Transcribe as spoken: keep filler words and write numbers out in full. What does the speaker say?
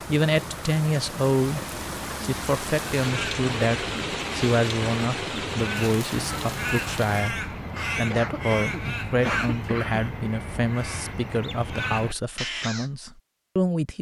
Even at ten years old, she perfectly understood that she was one of the voices of Brookshire, and that her great-uncle had been a famous Speaker of the House of Commons. Along with